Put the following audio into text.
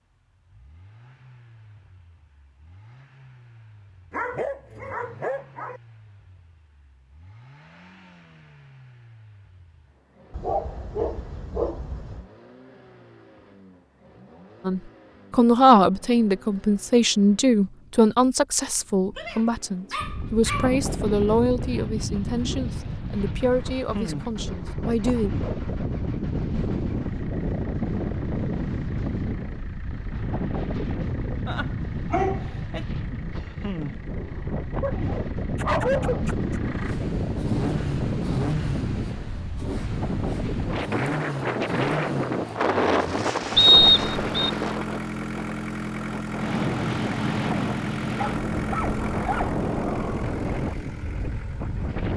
Conrad obtained the compensation due to an unsuccessful combatant. He was praised for the loyalty of his intentions and the purity of his conscience. By doing